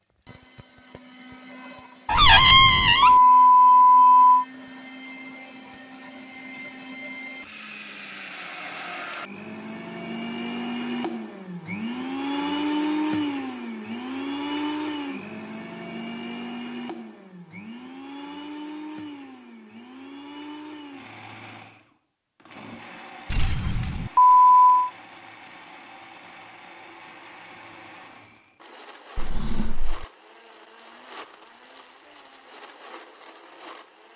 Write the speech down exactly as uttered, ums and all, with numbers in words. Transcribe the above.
(no speech)